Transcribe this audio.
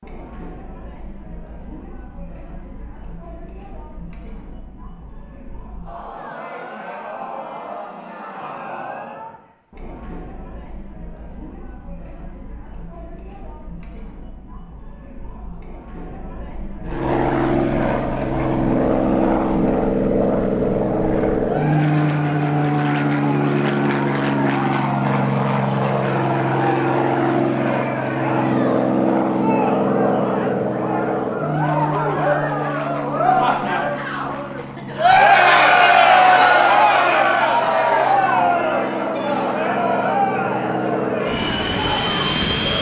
(no speech)